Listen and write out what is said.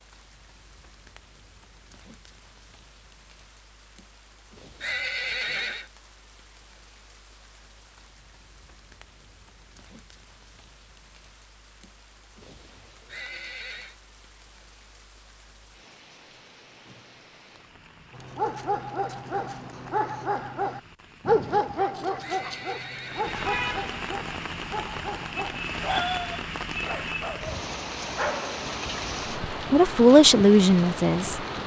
What a foolish illusion this is.